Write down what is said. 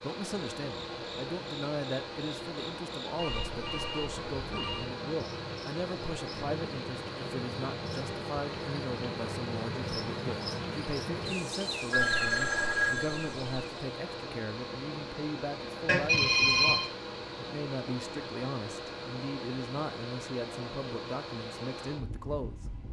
Don't misunderstand me. I don't deny that it is for the interest of all of us that this bill should go through, and it will. I never push a private interest if it is not justified and ennobled by some larger public good. If you pay 15 cents for registering it, the government will have to take extra care of it and even pay you back its full value if it is lost. It may not be strictly honest. Indeed, it is not unless he had some public documents mixed in with the clothes.